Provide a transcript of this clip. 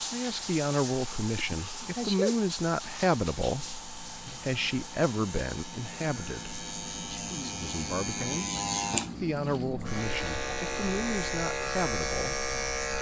I ask the Honorable Commission if the moon is not habitable, has she ever been inhabited? Citizen Barbicane. The Honorable Commission if the moon is not habitable,